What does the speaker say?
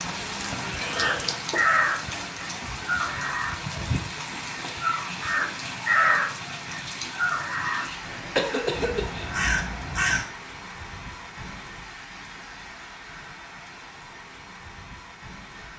(no speech)